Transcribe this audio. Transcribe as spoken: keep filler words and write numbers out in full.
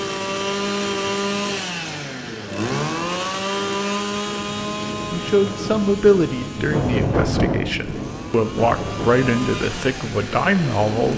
He showed some ability during the investigation, but walked right into the thick of a dime novel